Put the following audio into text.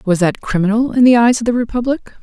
Was that criminal in the eyes of the Republic?